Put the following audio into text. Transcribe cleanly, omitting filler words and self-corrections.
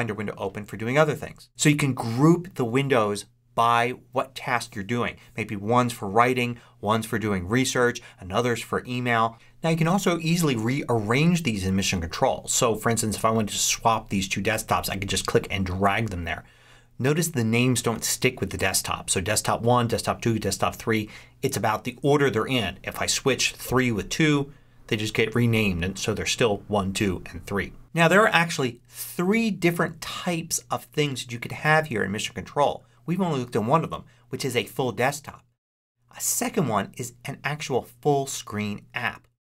Finder window open for doing other things. So you can group the windows by what task you're doing. Maybe one's for writing, one's for doing research, another's for email. Now you can also easily rearrange these in Mission Control. So for instance if I wanted to swap these two desktops I could just click and drag them there. Notice the names don't stick with the desktop. So desktop 1, desktop 2, desktop 3. It's about the order they're in. If I switch 3 with 2 they just get renamed and so they're still 1, 2, and 3. Now there are actually 3 different types of things that you could have here in Mission Control. We've only looked at one of them, which is a full desktop. A second one is an actual full screen app.